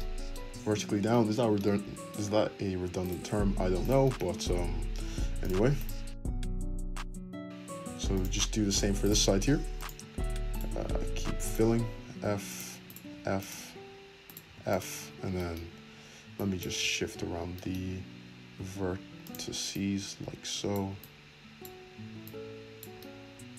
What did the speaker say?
vertically down. Is that a redundant term? I don't know, but anyway. So just do the same for this side here. Keep filling, F, F, F, and then let me just shift around the vertices like so.